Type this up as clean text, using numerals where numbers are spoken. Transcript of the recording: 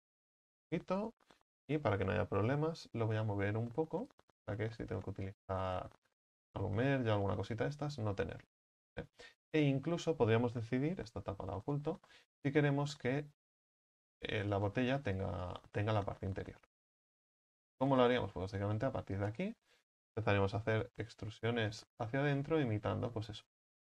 Y para que no haya problemas, lo voy a mover un poco, para que si tengo que utilizar algún merge o alguna cosita de estas, no tenerlo. E incluso podríamos decidir, esta tapa la oculto, si queremos que la botella tenga la parte interior. ¿Cómo lo haríamos? Pues básicamente a partir de aquí empezaríamos a hacer extrusiones hacia adentro imitando pues eso,